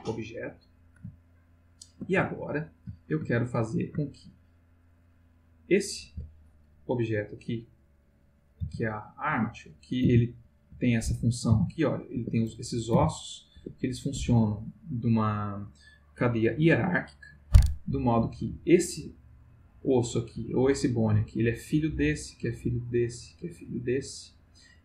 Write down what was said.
objeto. E agora eu quero fazer com que esse objeto aqui, que é a armature, que ele tem essa função aqui, olha, ele tem esses ossos que eles funcionam de uma cadeia hierárquica, do modo que esse osso aqui, ou esse bone aqui, ele é filho desse, que é filho desse, que é filho desse.